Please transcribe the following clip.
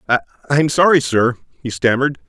I'm sorry, sir, he stammered.